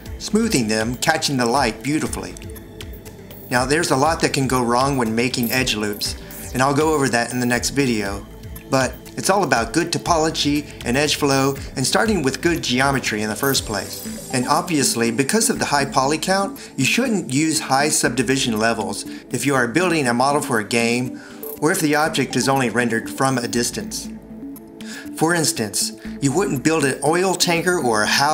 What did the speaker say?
smoothing them, catching the light beautifully. Now there's a lot that can go wrong when making edge loops, and I'll go over that in the next video, but it's all about good topology and edge flow and starting with good geometry in the first place. And obviously, because of the high poly count, you shouldn't use high subdivision levels if you are building a model for a game or if the object is only rendered from a distance. For instance, you wouldn't build an oil tanker or a house